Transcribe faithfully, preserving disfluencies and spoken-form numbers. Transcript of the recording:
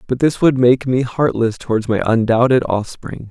but this would make me heartless towards my undoubted offspring.